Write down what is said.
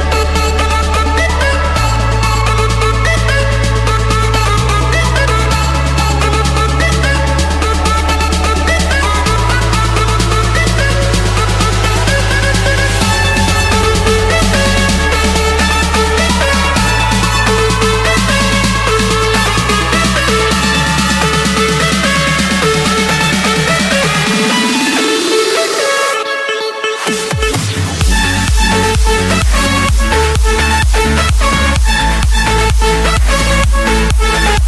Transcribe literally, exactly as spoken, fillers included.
(no speech)